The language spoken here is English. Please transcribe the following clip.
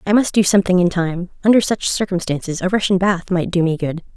I must do something in time. Under such circumstances, a Russian bath might do me good.